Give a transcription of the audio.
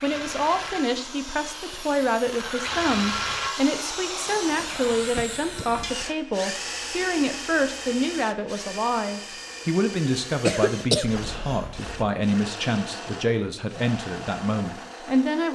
When it was all finished, he pressed the toy rabbit with his thumb, and it squeaked so naturally that I jumped off the table, fearing at first the new rabbit was alive. He would have been discovered by the beating of his heart if by any mischance the jailers had entered at that moment. And then I